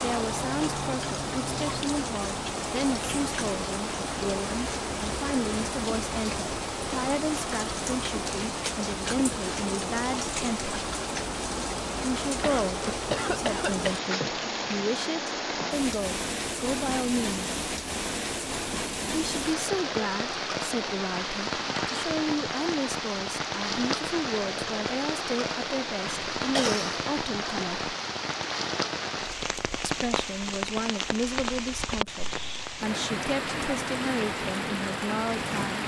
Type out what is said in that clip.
There were sounds first of footsteps in the hall, then of some scolding, yelling, and finally Mr. Boyce entered, tired and scratched from shooting, and evidently in a bad temper. "You shall go," he said pleasantly. "You wish it? Then go. Go by all means." "We should be so glad," said the writer, "to show you and Miss Boyce our beautiful woods while they are still at their best in the way of autumn colour." Expression was one of miserable discomfort, and she kept twisting her apron in her gnarled hand.